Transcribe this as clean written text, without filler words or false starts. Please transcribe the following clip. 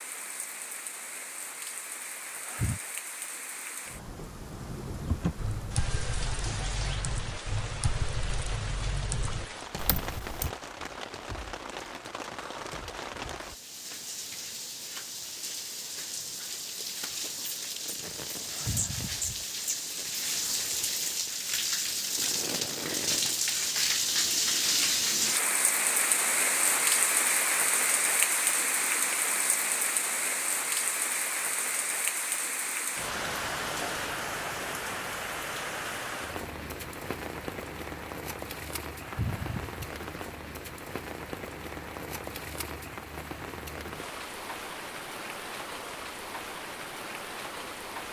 (no speech)